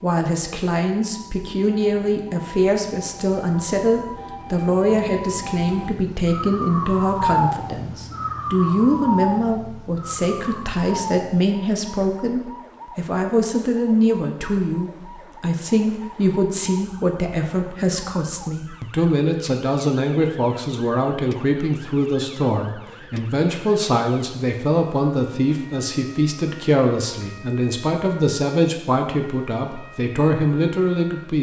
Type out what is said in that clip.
While his client's pecuniary affairs were still unsettled, the lawyer had disclaimed to be taken into her confidence. "Do you remember what sacred ties that man has broken? If I was a little nearer to you, I think you would see what the effort has cost me." In 2 minutes, a dozen angry foxes were out and creeping through the store. In vengeful silence they fell upon the thief as he feasted carelessly, and in spite of the savage fight he put up, they tore him literally to pieces.